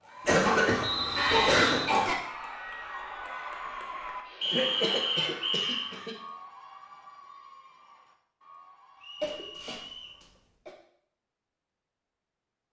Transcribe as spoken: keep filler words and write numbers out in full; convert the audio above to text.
(no speech)